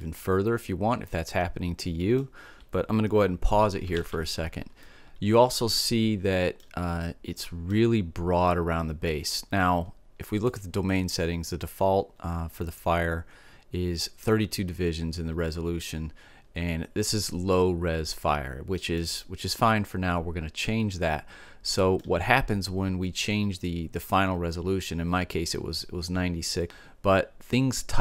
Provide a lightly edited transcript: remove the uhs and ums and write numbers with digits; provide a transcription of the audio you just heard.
even further if you want, if that's happening to you. But I'm going to go ahead and pause it here for a second. You also see that it's really broad around the base. Now, if we look at the domain settings, the default for the Fire is 32 divisions in the resolution, and this is low res Fire, which is fine for now. We're going to change that. So what happens when we change the final resolution, in my case it was 96, but things